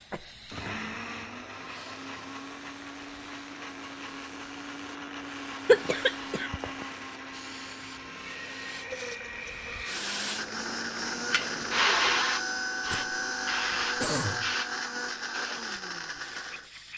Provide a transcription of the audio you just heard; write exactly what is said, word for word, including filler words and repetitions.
(no speech)